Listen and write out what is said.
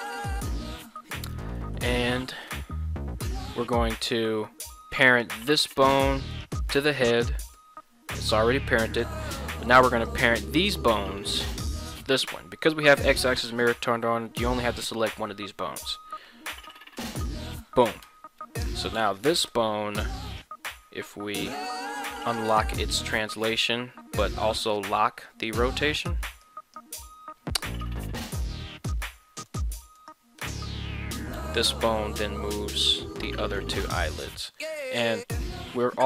And we're going to parent this bone to the head. It's already parented. But now we're going to parent these bones to this one. Because we have X-axis mirror turned on, you only have to select one of these bones. Boom. So now this bone, if we unlock its translation, but also lock the rotation, this bone then moves the other two eyelids. And we're